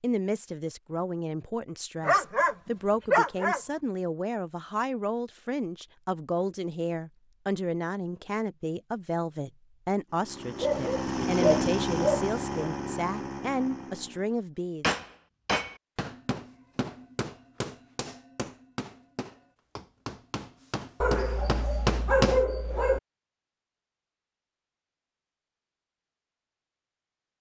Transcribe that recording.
In the midst of this growing and important stress, the broker became suddenly aware of a high-rolled fringe of golden hair under a nodding canopy of velvet, an ostrich tip, an imitation sealskin sack, and a string of beads.